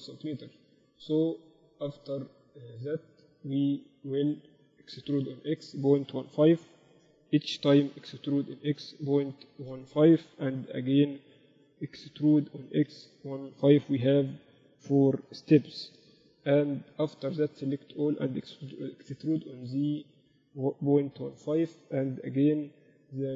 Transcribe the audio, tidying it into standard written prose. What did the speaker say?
centimeter. So after that we will extrude on x 0.15, each time extrude on x 0.15, and again extrude on x 1.5. We have 4 steps, and after that select all and extrude on the 0.15, and again the